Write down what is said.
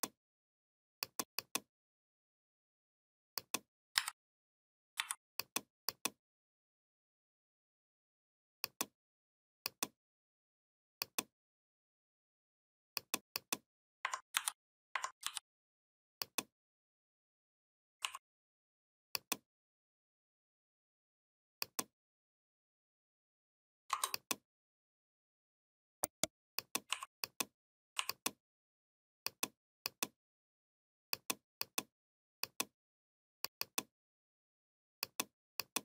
(no speech)